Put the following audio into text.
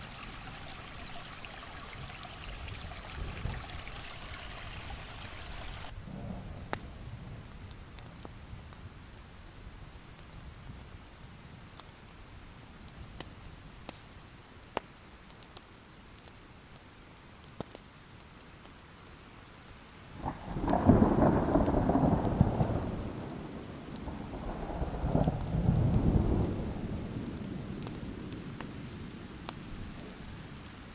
(no speech)